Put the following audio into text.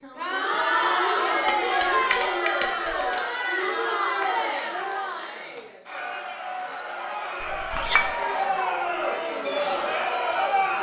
(no speech)